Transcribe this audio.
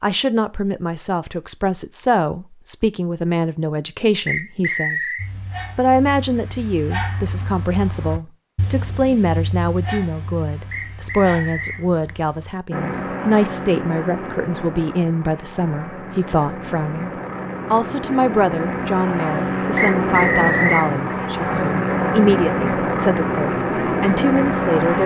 "I should not permit myself to express it so, speaking with a man of no education," he said. "But I imagine that to you this is comprehensible. To explain matters now would do no good, spoiling as it would Galva's happiness. Nice state my rep curtains will be in by the summer," he thought, frowning. "Also to my brother, John Merritt, the sum of $5,000, she resumed. "Immediately," said the clerk, and 2 minutes later